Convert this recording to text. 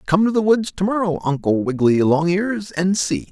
Come to the woods tomorrow, Uncle Wiggily Longears, and see.